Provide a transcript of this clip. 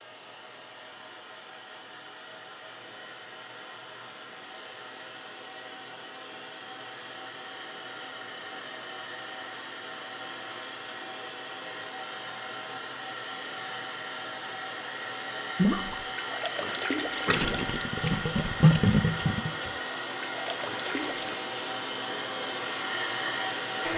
(no speech)